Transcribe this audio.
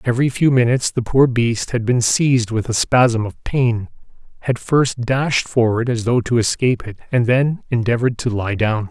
Every few minutes the poor beast had been seized with a spasm of pain, had first dashed forward as though to escape it, and then endeavored to lie down.